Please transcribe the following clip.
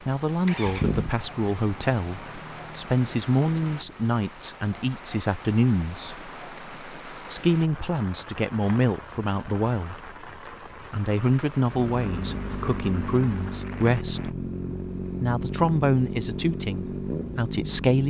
Now the landlord of the Pastoral Hotel spends his mornings, nights, and eats his afternoons scheming plans to get more milk from out the wild, and 100 novel ways of cooking prunes. Rest. Now the trombone is a tooting out its scaly